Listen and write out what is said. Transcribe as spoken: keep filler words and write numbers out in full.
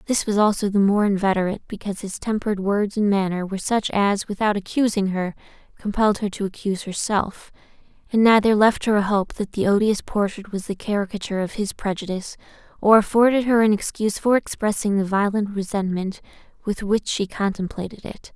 This was also the more inveterate because his tempered words and manner were such as, without accusing her, compelled her to accuse herself, and neither left her a hope that the odious portrait was the caricature of his prejudice, or afforded her an excuse for expressing the violent resentment with which she contemplated it.